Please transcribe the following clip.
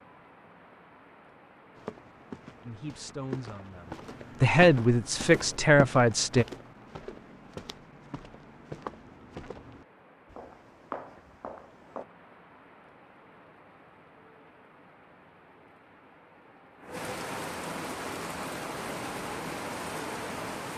And heap stones on them. The head with its fixed, terrified stare.